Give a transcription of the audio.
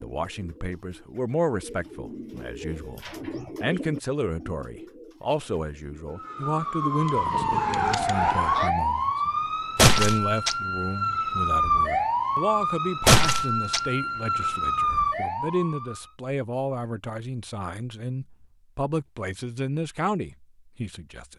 The washing papers were more respectful, as usual, and conciliatory, also as usual. He walked to the window and stood there listening for a few moments, then left the room without a word. A law could be passed in the state legislature forbidding the display of all advertising signs in public places in this county, he suggested.